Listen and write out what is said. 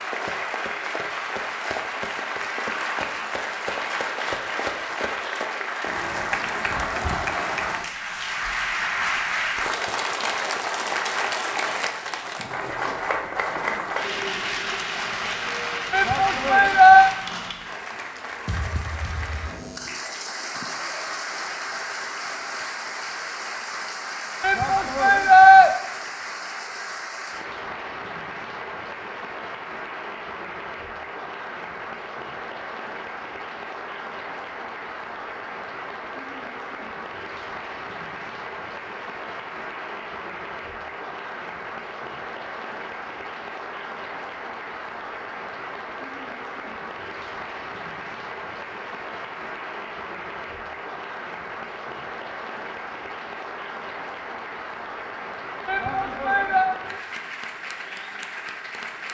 (no speech)